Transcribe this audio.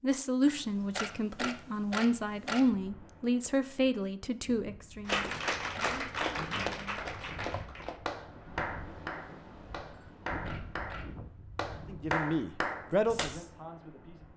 This solution, which is complete on one side only, leads her fatally to two extremes. Giving me. Gretel presents Hans with a piece of